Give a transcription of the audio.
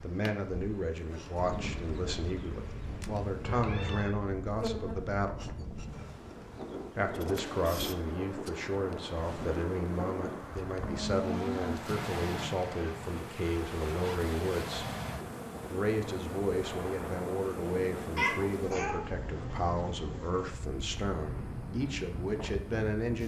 The men of the new regiment watched and listened eagerly, while their tongues ran on in gossip of the battle. After this crossing, the youth assured himself that at any moment they might be settling in and fearfully assaulted from the caves of the lowering woods. He raised his voice when he had been ordered away from 3 little protective piles of earth and stone, each of which had been an engineer